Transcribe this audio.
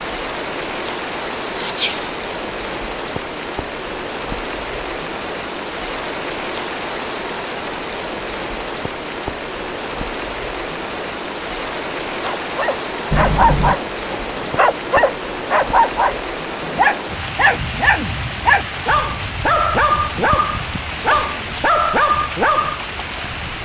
(no speech)